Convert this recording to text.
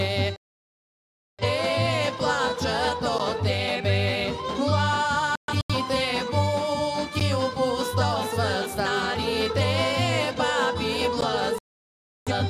(no speech)